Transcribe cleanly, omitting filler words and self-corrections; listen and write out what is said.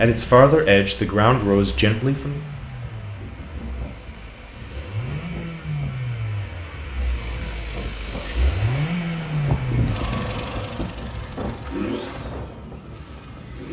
At its farther edge, the ground rose gently from